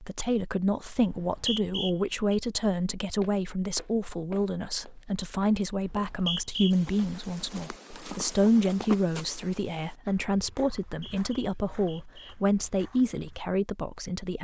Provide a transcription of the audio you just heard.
The tailor could not think what to do or which way to turn to get away from this awful wilderness, and to find his way back amongst human beings once more. The stone gently rose through the air and transported them into the upper hall, whence they easily carried the box into the